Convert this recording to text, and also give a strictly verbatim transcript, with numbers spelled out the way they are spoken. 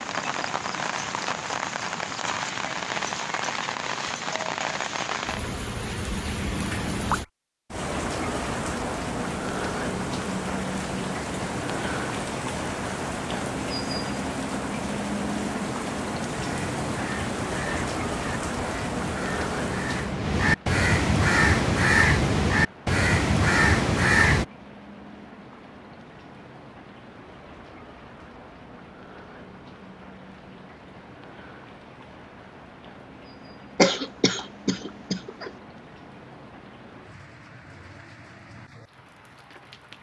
(no speech)